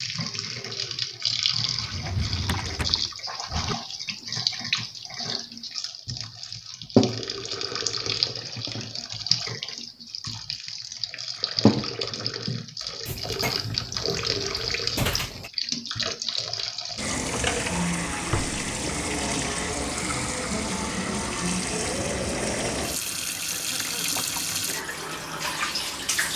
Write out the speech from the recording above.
(no speech)